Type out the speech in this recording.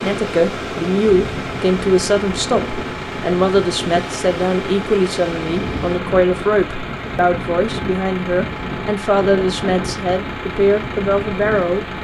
Netteke, the mule, came to a sudden stop, and Mother de Smet sat down equally suddenly on a coil of rope. A loud voice behind her, and Father de Smet's head appeared above a barrow